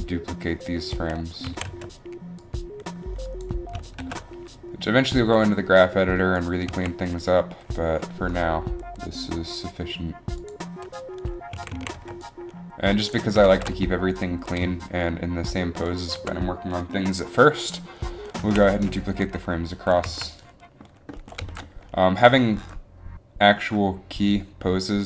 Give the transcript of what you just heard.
duplicate these frames. Which eventually will go into the graph editor and really clean things up, but for now, this is sufficient. And just because I like to keep everything clean and in the same poses when I'm working on things at first, we'll go ahead and duplicate the frames across. Having actual key poses